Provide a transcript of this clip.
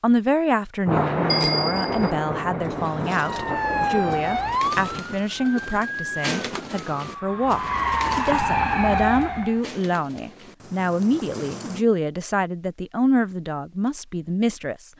On the very afternoon when Leonora and Belle had their falling out, Julia, after finishing her practicing, had gone for a walk to Dessa, Madame du Launy. Now immediately Julia decided that the owner of the dog must be the mistress,